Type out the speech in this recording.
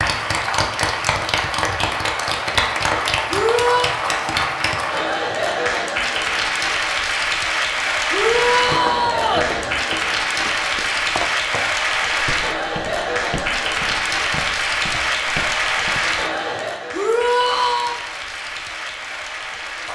(no speech)